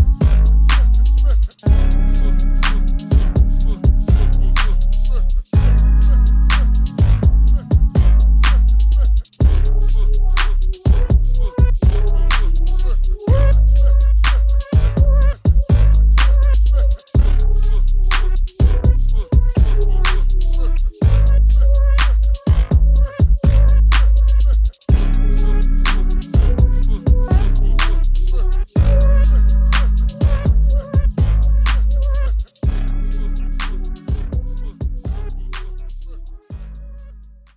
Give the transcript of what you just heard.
(no speech)